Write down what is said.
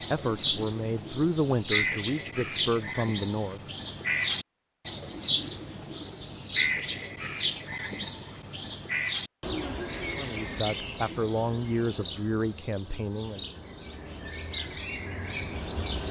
Efforts were made through the winter to reach Vicksburg from the north. That after long years of dreary campaigning